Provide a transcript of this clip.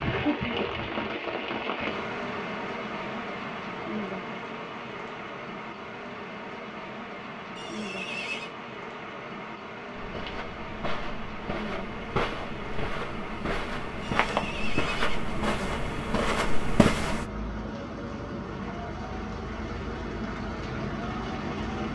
(no speech)